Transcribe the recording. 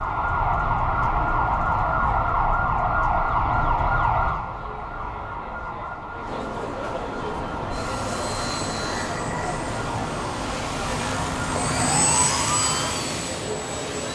(no speech)